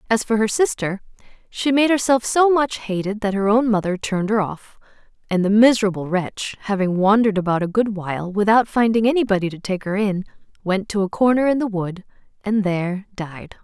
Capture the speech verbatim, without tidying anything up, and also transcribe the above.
As for her sister, she made herself so much hated that her own mother turned her off, and the miserable wretch, having wandered about a good while without finding anybody to take her in, went to a corner in the wood, and there died.